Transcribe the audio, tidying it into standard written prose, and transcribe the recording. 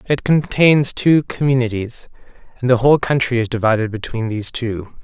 It contains 2 communities, and the whole country is divided between these 2.